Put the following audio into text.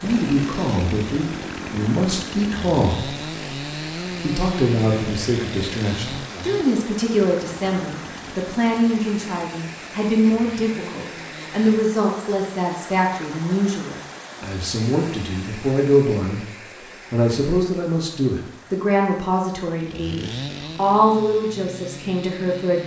You need to be calm, Victor. You must be calm. He talked aloud for the sake of distraction. During this particular December, the planning and contriving had been more difficult, and the results less satisfactory than usual. I have some work to do before I go blind, and I suppose that I must do it. The Grand Repository at 80. All the Lily Josephs came to her for advice.